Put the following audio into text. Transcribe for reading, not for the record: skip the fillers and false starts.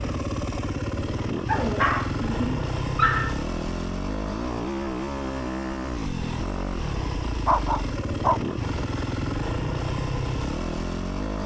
(no speech)